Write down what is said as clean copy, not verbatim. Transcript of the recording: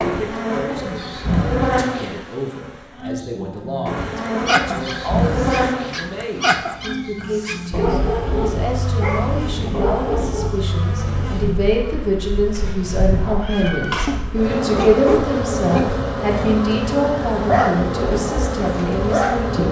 It froze and slowly tipped over as they went along. They were all listening and amazed. Because Tim was as to know he should lull his suspicions and evade the vigilance of his own companions, who, together with himself, had been detailed by the king to assist Taffy in his hunting.